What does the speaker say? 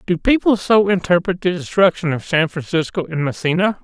Do people so interpret the destruction of San Francisco and Messina?